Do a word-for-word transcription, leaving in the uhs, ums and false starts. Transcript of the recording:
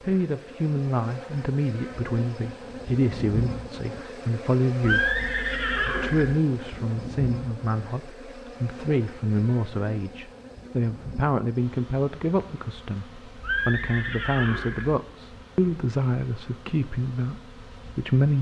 Period of human life intermediate between the idiocy of infancy and the folly of youth, two removes from the sin of manhood, and three from the remorse of age. They have apparently been compelled to give up the custom, on account of the foulness of the books, who desirous of keeping that which many